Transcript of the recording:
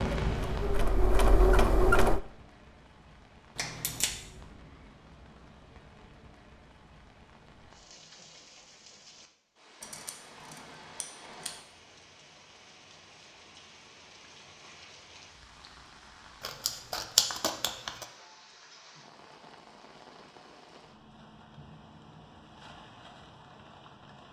(no speech)